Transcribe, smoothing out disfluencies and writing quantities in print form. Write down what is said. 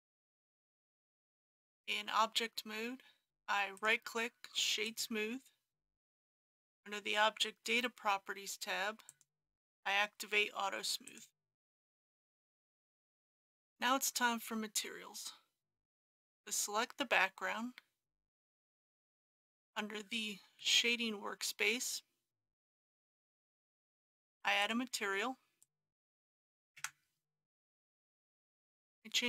In object mode, I right-click Shade Smooth. Under the Object Data Properties tab, I activate Auto Smooth. Now it's time for materials. To select the background, under the Shading workspace, I add a material.